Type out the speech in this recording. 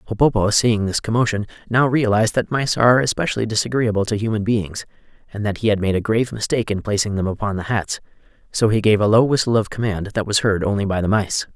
Opopo, seeing this commotion, now realized that mice are especially disagreeable to human beings, and that he had made a grave mistake in placing them upon the hats, so he gave a low whistle of command that was heard only by the mice.